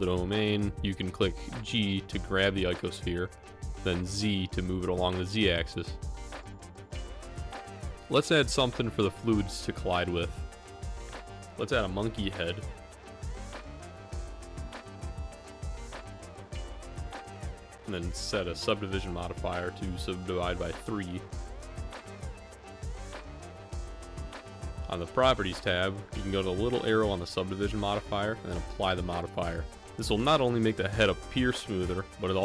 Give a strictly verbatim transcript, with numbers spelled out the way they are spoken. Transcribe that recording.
the domain. You can click G to grab the icosphere, then Z to move it along the Z-axis. Let's add something for the fluids to collide with. Let's add a monkey head. And then set a subdivision modifier to subdivide by three. On the Properties tab, you can go to the little arrow on the subdivision modifier and then apply the modifier. This will not only make the head appear smoother, but it